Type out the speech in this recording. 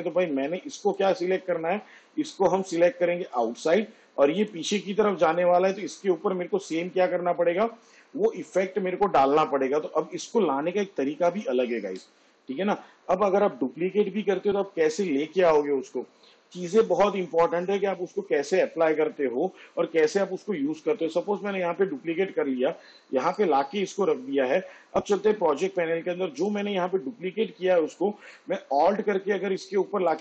तो भाई मैंने इसको क्या सिलेक्ट करना है, इसको हम सिलेक्ट करेंगे आउटसाइड, और ये पीछे की तरफ जाने वाला है तो इसके ऊपर मेरे को सेम क्या करना पड़ेगा, वो इफेक्ट मेरे को डालना पड़ेगा। तो अब इसको लाने का एक तरीका भी अलग है गाइस, ठीक है ना। अब अगर आप डुप्लीकेट भी करते हो तो आप कैसे लेके आओगे उसको, चीजें बहुत इंपॉर्टेंट है कि आप उसको कैसे अप्लाई करते हो और कैसे आप उसको यूज करते हो। सपोज मैंने यहाँ पे डुप्लीकेट कर लिया, यहाँ पे लाके इसको रख दिया है। अब चलते हैं प्रोजेक्ट पैनल के अंदर, जो मैंने यहाँ पे डुप्लीकेट किया है उसको मैं ऑल्ट करके अगर इसके ऊपर लाके